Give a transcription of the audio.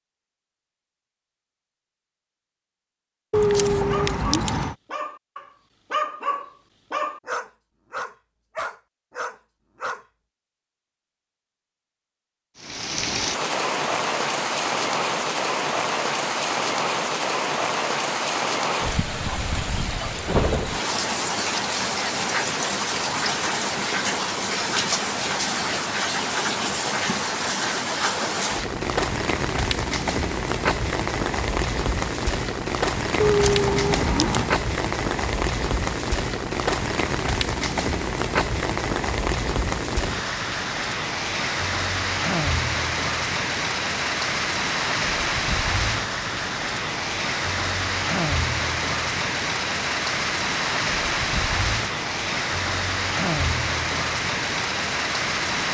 (no speech)